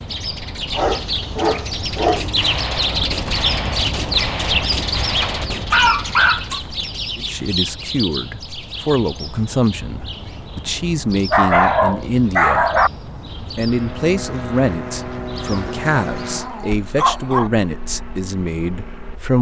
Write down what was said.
It is cured for local consumption. Cheese making in India, and in place of rennet from calves, a vegetable rennet is made